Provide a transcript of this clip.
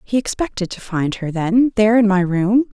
He expected to find her then, there in my room,